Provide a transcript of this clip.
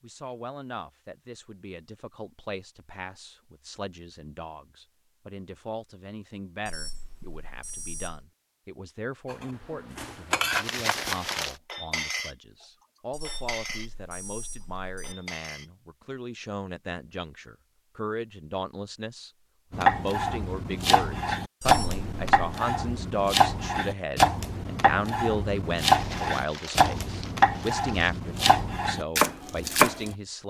We saw well enough that this would be a difficult place to pass with sledges and dogs, but in default of anything better, it would have to be done. It was therefore important to have as little as possible on the sledges. All the qualities that I most admire in a man were clearly shown at that juncture: courage and dauntlessness, without boasting or big words. Suddenly, I saw Hansen's dogs shoot ahead, and downhill they went at the wildest pace, twisting after them. So, by twisting his sled,